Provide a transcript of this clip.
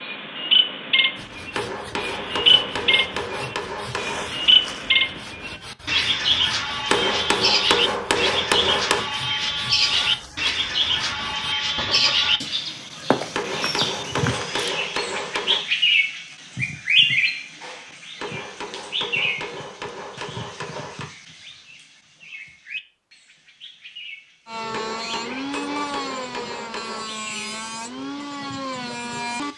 (no speech)